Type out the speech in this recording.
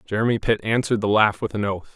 Jeremy Pitt answered the laugh with an oath.